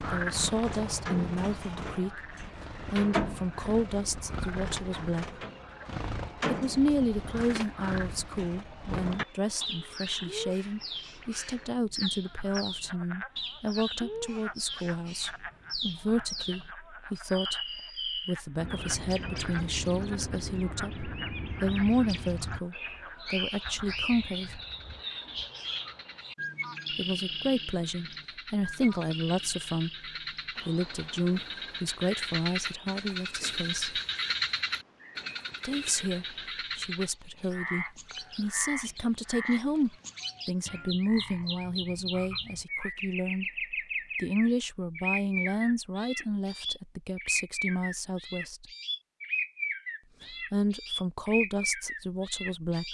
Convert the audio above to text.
There was sawdust in the mouth of the creek, and from coal dust the water was black. It was nearly the closing hour of school when, dressed and freshly shaven, he stepped out into the pale afternoon and walked up toward the schoolhouse. Vertically, he thought, with the back of his head between his shoulders as he looked up. They were more than vertical, they were actually concave. It was a great pleasure, and I think I'll have lots of fun. He looked at June, whose grateful eyes had hardly left his face. "Dave's here," she whispered hurriedly, "and he says he's come to take me home." Things had been moving while he was away, as he quickly learned. The English were buying lands right and left at the gap 60 miles southwest. And from coal dust the water was black.